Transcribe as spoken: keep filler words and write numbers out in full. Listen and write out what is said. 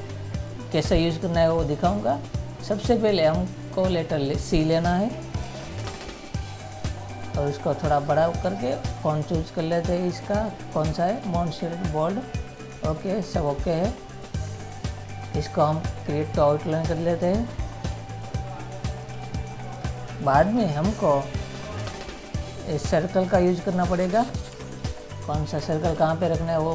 कैसे यूज़ करना है वो दिखाऊंगा। सबसे पहले हमको लेटर सी लेना है और इसको थोड़ा बड़ा करके कौन चूज कर लेते हैं, इसका कौन सा है, मॉन्स्टर बोल्ड। ओके, सब ओके है। इसको हम क्रिएट टू आउटलाइन कर लेते हैं। बाद में हमको इस सर्कल का यूज करना पड़ेगा। कौन सा सर्कल कहाँ पे रखना है वो